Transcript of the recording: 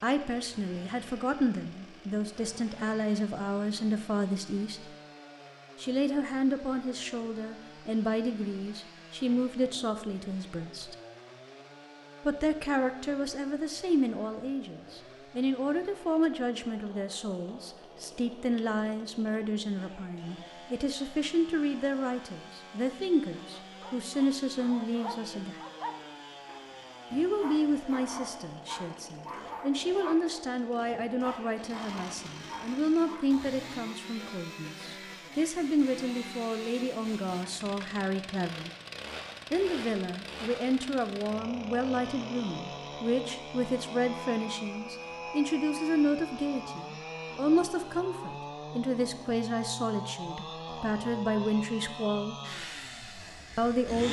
I personally had forgotten them, those distant allies of ours in the farthest east. She laid her hand upon his shoulder, and by degrees she moved it softly to his breast. But their character was ever the same in all ages, and in order to form a judgment of their souls, steeped in lies, murders, and rapine, it is sufficient to read their writers, their thinkers, whose cynicism leaves us again. "You will be with my sister," she had said, "and she will understand why I do not write to her myself, and will not think that it comes from coldness." This had been written before Lady Ongar saw Harry Clavering. In the villa, we enter a warm, well-lighted room, which, with its red furnishings, introduces a note of gaiety, almost of comfort, into this quasi-solitude, battered by wintry squall. How the old